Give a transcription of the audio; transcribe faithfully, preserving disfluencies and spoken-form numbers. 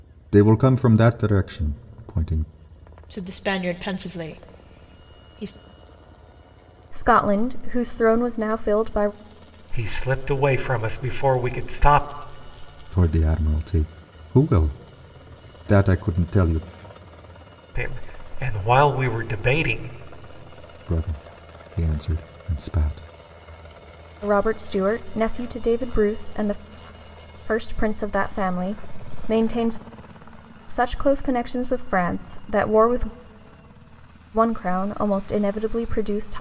They will come from that direction, pointing, said the Spaniard pensively. He's... Scotland, whose throne was now filled by... He slipped away from us before we could stop. Toward the Admiralty. Who will? That I couldn't tell you. And, and while we were debating... Brother, he answered and spat. Robert Stuart, nephew to David Bruce and the first prince of that family, maintains such close connections with France that war with one crown almost inevitably produced